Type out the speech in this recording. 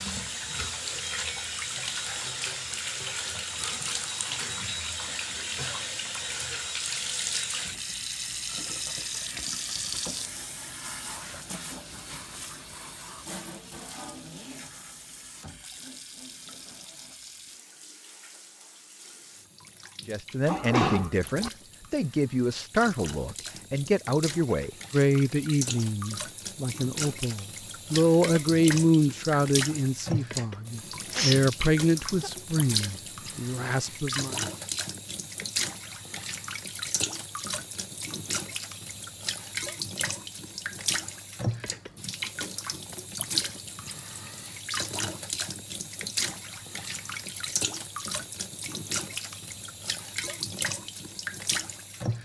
Suggest to them anything different, they give you a startled look and get out of your way. Gray the evening, like an opal, low a gray moon shrouded in sea fog, air pregnant with spring, rasp of mine.